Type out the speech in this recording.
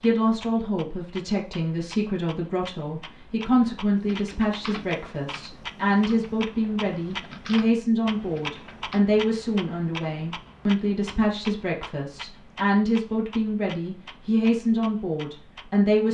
He had lost all hope of detecting the secret of the grotto. He consequently dispatched his breakfast, and, his boat being ready, he hastened on board, and they were soon under way. He dispatched his breakfast, and, his boat being ready, he hastened on board, and they were